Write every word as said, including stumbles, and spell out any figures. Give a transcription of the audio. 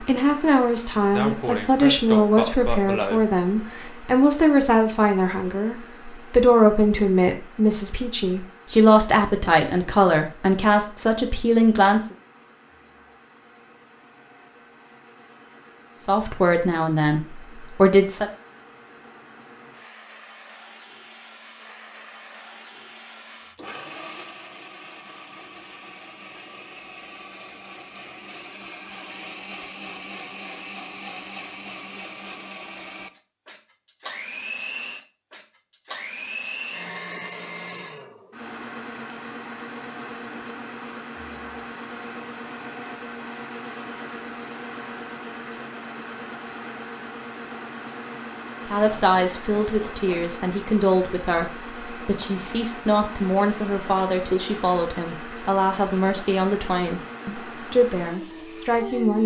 In half an hour's time, a sluttish meal was prepared for them, and whilst they were satisfying their hunger, the door opened to admit Missus Peachy. She lost appetite and colour, and cast such appealing glances. Soft word now and then, or did such... Calip's eyes filled with tears, and he condoled with her, but she ceased not to mourn for her father till she followed him. Allah have mercy on the twain. Stood there, striking one